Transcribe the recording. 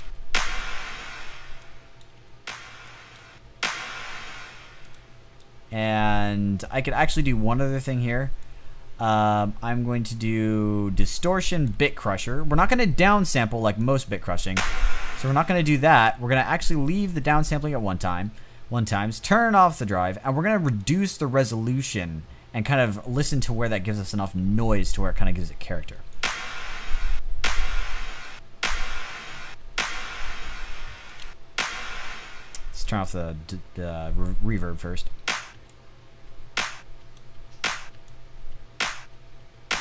And I could actually do one other thing here. I'm going to do distortion bit crusher. We're not going to downsample like most bit crushing. So we're not going to do that. We're going to actually leave the downsampling at one times, turn off the drive, and we're going to reduce the resolution and kind of listen to where that gives us enough noise to where it kind of gives it character. Let's turn off the reverb first.